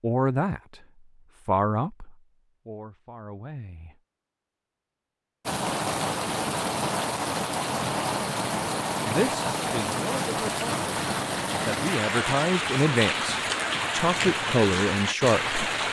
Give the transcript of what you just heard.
or that, far up or far away. This is one of the requirements that we advertised in advance. Chocolate color and sharp.